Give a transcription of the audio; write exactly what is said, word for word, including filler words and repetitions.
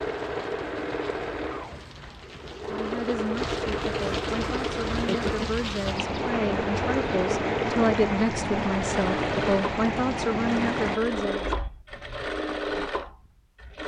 That is much too fickle. My thoughts are running after birds' eggs, prey, and trifles, till I get vexed with myself. Oh, my thoughts are running after birds' eggs.